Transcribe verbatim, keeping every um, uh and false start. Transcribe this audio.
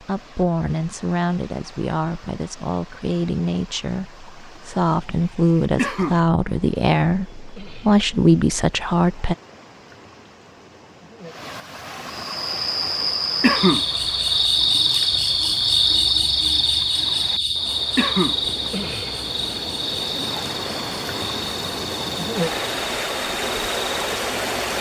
upborne and surrounded as we are by this all-creating nature, soft and fluid as a cloud or the air, why should we be such hard pe-